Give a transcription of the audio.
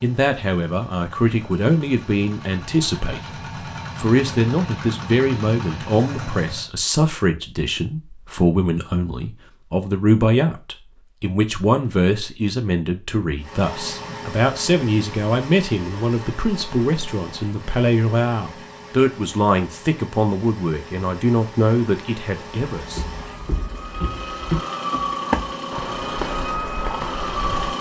In that, however, our critic would only have been anticipating. For is there not at this very moment on the press a suffrage edition, for women only, of the Rubaiyat, in which one verse is amended to read thus: "About 7 years ago I met him in one of the principal restaurants in the Palais Royal. Dirt was lying thick upon the woodwork, and I do not know that it had ever..."